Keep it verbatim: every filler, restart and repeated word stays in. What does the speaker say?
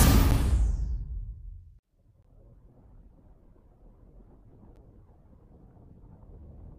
(no speech)